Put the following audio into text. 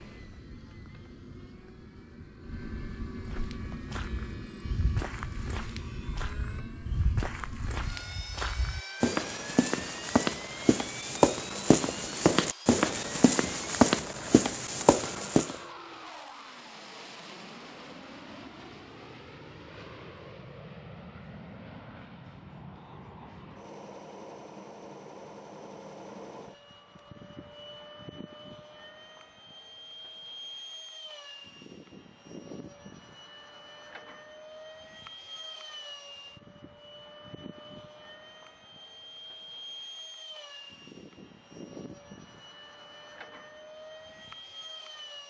(no speech)